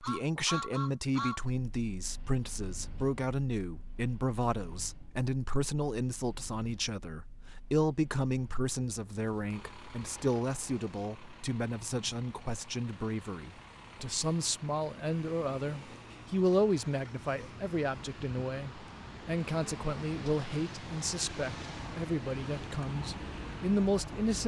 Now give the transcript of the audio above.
The ancient enmity between these princes broke out anew in bravados and in personal insults on each other, ill-becoming persons of their rank and still less suitable to men of such unquestioned bravery. To some small end or other, he will always magnify every object in the way, and consequently will hate and suspect everybody that comes in the most innocent